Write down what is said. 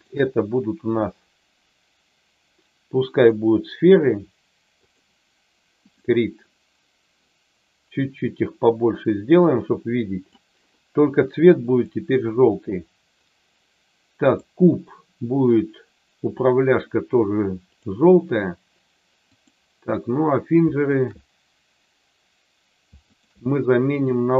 Это будут у нас, пускай будут сферы. Крит. Чуть-чуть их побольше сделаем, чтобы видеть. Только цвет будет теперь желтый. Так, куб будет, управляшка тоже желтая. Так, ну а финджеры мы заменим на